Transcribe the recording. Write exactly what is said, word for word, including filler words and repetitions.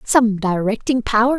some directing power.